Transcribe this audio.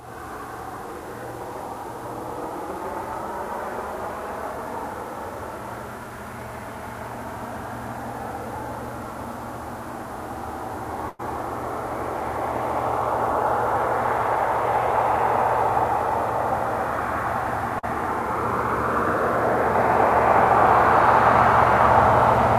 (no speech)